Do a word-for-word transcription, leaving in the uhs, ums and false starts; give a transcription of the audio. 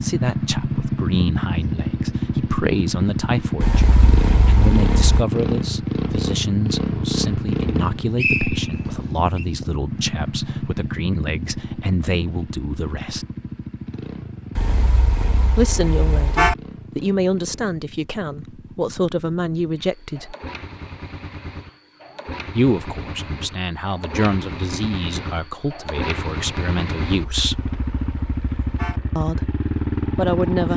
See that chap with green hind legs? He preys on the typhoid germ. And when they discover this, physicians will simply inoculate the patient with a lot of these little chaps with the green legs, and they will do the rest. Listen, young lady, that you may understand, if you can, what sort of a man you rejected. You, of course, understand how the germs of disease are cultivated for experimental use. Hard, but I would never